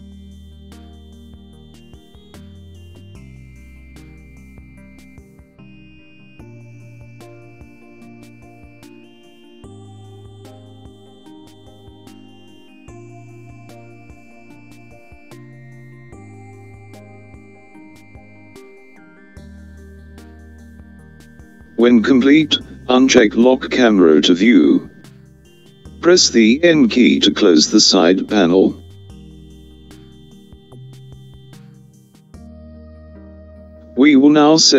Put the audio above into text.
When complete, uncheck Lock Camera to view. Press the N key to close the side panel. We will now set